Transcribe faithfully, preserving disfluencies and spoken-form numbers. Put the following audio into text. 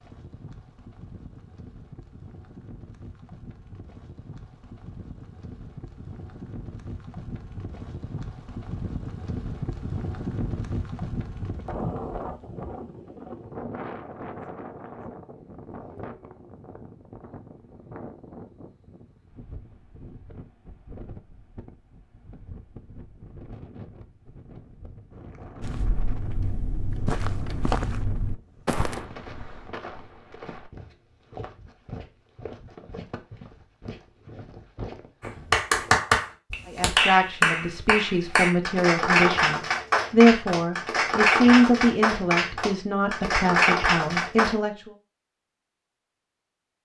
Abstraction of the species from material conditions. Therefore, it seems that the intellect is not a passive power. Intellectual